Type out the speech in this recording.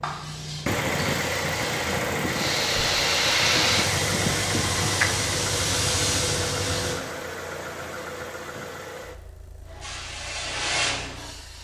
(no speech)